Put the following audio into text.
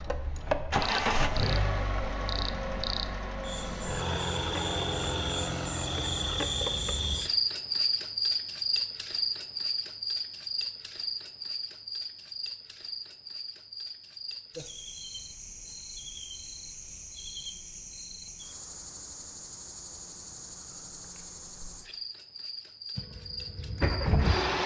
(no speech)